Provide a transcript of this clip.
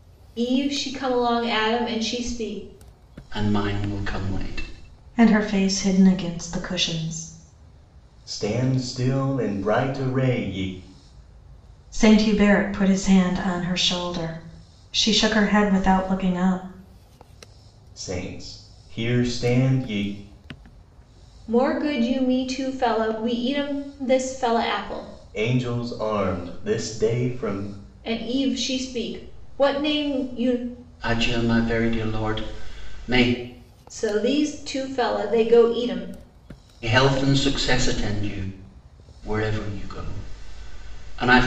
Eve she come along Adam, and she speak. And mine will come late. And her face hidden against the cushions. Stand still in bright array, ye. Saint Hubert put his hand on her shoulder. She shook her head without looking up. Saints, here stand ye. More good you me too, fella. We eat 'em this fella apple. Angels armed this day from... And Eve she speak. What name you... Adieu, my very dear lord. May... So these two fella, they go eat 'em. May health and success attend you, wherever you go. And I